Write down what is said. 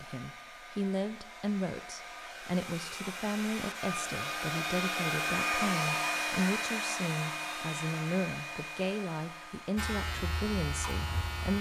him. He lived and wrote, and it was to the family of Esther that he dedicated that poem in which are seen, as in Anura, the gay life, the intellectual brilliancy, and